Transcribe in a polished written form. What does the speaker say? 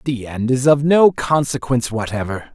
The end is of no consequence whatever.